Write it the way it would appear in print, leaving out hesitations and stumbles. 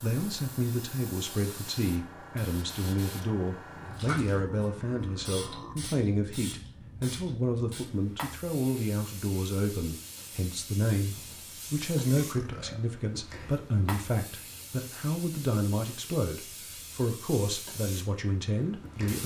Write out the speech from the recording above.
They all sat near the table spread for tea, Adam still near the door. Lady Arabella found herself complaining of heat, and told one of the footmen to throw all the outer doors open, hence the name, which has no cryptic significance, but only fact, that how would the dynamite explode? For of course that is what you intend.